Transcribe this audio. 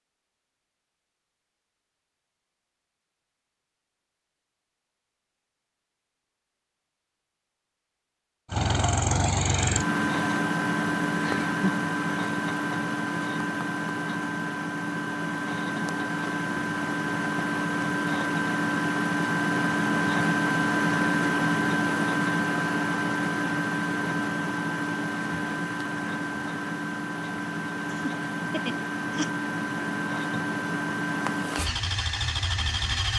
(no speech)